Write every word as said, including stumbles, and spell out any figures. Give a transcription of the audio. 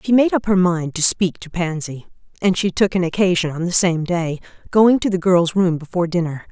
He made up her mind to speak to Pansy, and she took an occasion on the same day, going to the girl's room before dinner.